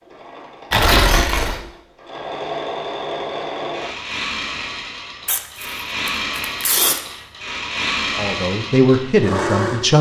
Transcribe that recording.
Although they were hidden from each other.